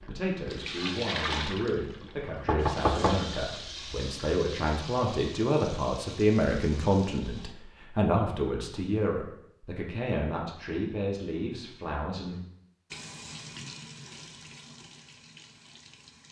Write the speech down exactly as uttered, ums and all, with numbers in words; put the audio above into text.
Potatoes grew wild in Peru, a country of South America, whence they were transplanted to other parts of the American continent, and afterwards to Europe. The cacao nut tree bears leaves, flowers and